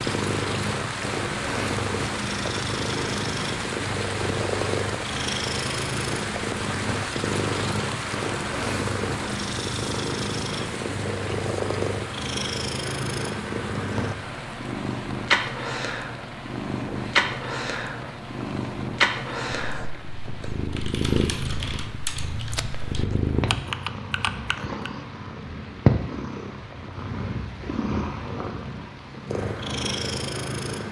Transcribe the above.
(no speech)